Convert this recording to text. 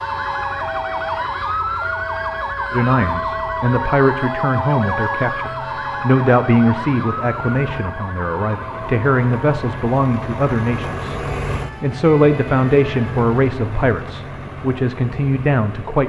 Irons, and the pirates return home with their capture, no doubt being received with acclamation upon their arrival, to hearing the vessels belonging to other nations, and so laid the foundation for a race of pirates, which has continued down to quite